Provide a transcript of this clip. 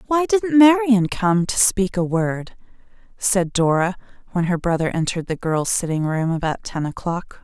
"Why didn't Marian come to speak a word?" said Dora when her brother entered the girls' sitting room about 10 o'clock.